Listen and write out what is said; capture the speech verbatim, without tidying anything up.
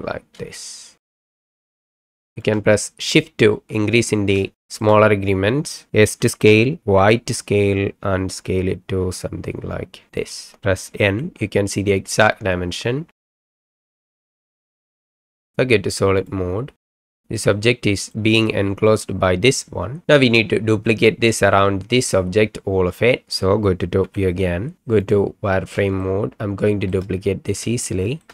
like this. You can press shift to increase in the smaller increments, S to scale, Y to scale, and scale it to something like this. Press N, you can see the exact dimension. Okay, to solid mode. This object is being enclosed by this one. Now we need to duplicate this around this object, all of it. So go to top view again, go to wireframe mode. I'm going to duplicate this easily.